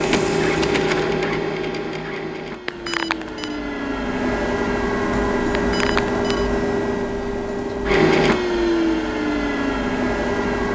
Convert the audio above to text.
(no speech)